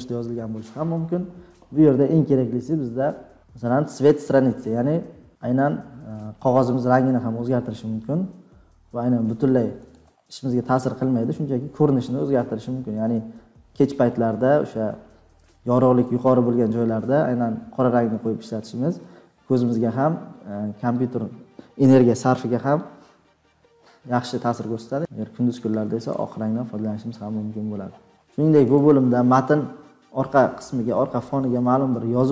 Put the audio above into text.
yozilgan bo'lishi ham mumkin. Bu yerda eng keraklisi bizda masalan svet stranitsi, ya'ni aynan qog'ozimiz rangini ham o'zgartirishi mumkin va aynan butunlay ishimizga ta'sir qilmaydi, shunchaki ko'rinishini o'zgartirishi mumkin. Ya'ni kech paytlarda o'sha yorug'lik yuqori bo'lgan joylarda aynan qora rangni qo'yib ishlatishimiz ko'zimizga ham, kompyuter energiya sarfiga ham yaxshi ta'sir ko'rsatadi. Agar kunduz kunlarda esa oq rangdan foydalanishimiz ham mumkin bo'ladi. Shuningdek, bu bo'limda matn orqa qismiga, orqa foniga ma'lum bir yozuv